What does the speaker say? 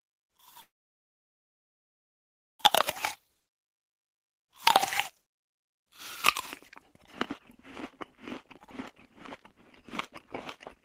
(no speech)